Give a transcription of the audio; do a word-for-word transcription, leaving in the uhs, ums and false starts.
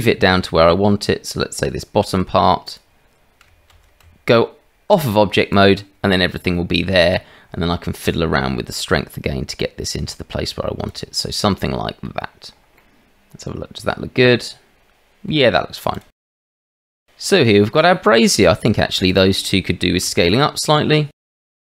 it down to where I want it. So let's say this bottom part, go off of object mode, and then everything will be there. And then I can fiddle around with the strength again to get this into the place where I want it. So something like that. Let's have a look. Does that look good? Yeah, that looks fine. So here we've got our brazier. I think actually those two could do with scaling up slightly.